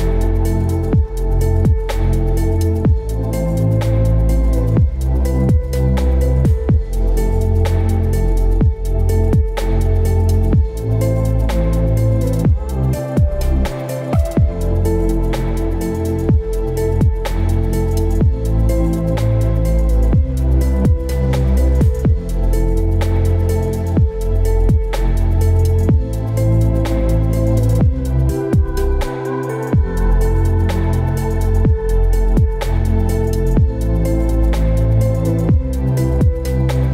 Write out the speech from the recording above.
(no speech)